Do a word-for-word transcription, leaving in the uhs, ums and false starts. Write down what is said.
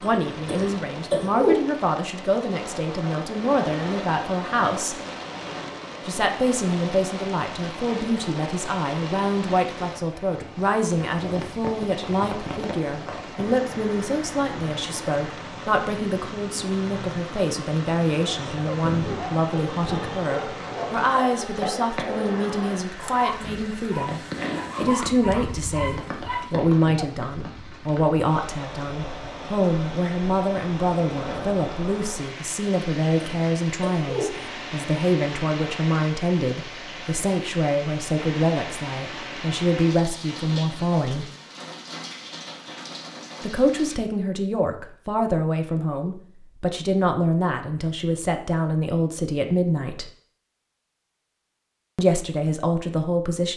One evening it was arranged that Margaret and her father should go the next day to Milton Northern and look out for a house. She sat facing him and facing the light, her full beauty met his eye, her round, white, flexible throat rising out of the full yet light figure, her lips moving so slightly as she spoke, not breaking the cold, serene look of her face with any variation from the one lovely, haughty curve. Her eyes, with their soft glow meeting his with quiet maiden freedom. It is too late to say what we might have done, or what we ought to have done. Home, where her mother and brother were, Philip, Lucy, the scene of her very cares and trials, was the haven toward which her mind tended, the sanctuary where sacred relics lay, and she would be rescued from more falling. The coach was taking her to York, farther away from home, but she did not learn that until she was set down in the old city at midnight. Yesterday has altered the whole position